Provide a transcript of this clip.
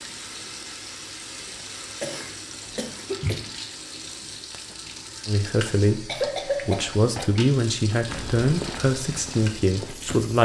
with her filling, which was to be when she had turned her 16th year. It was